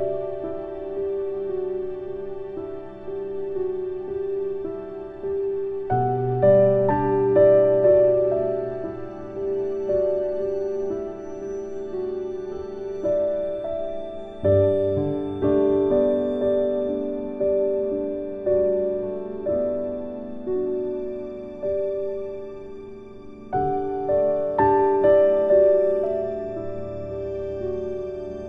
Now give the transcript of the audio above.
(no speech)